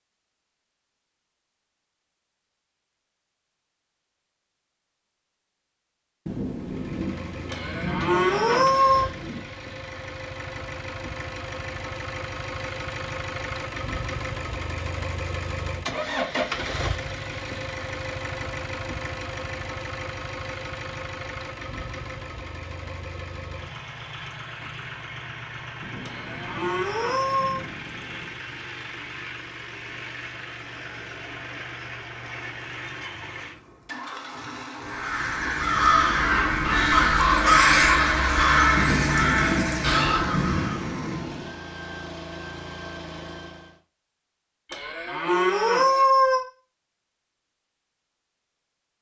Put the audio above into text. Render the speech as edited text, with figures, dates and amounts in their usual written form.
(no speech)